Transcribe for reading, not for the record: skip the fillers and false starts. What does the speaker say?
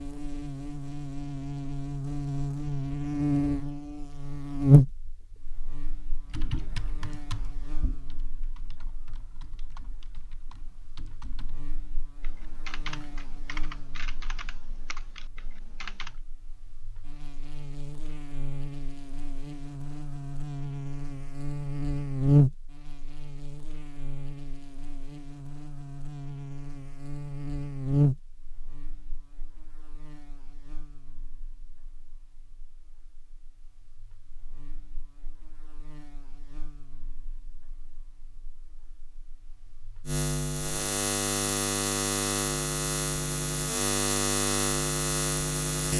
(no speech)